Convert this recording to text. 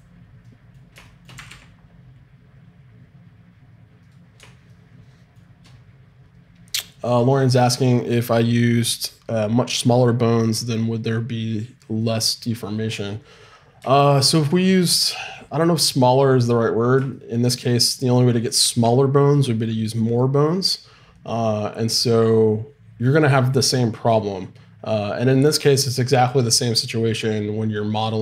Lauren's asking if I used much smaller bones, then would there be less deformation? So if we used, I don't know if smaller is the right word. In this case, the only way to get smaller bones would be to use more bones. And so you're going to have the same problem. And in this case, it's exactly the same situation when you're modeling